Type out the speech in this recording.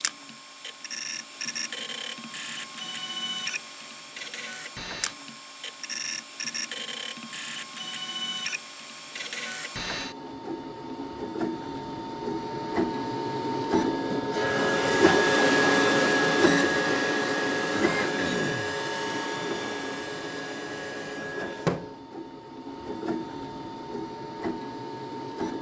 (no speech)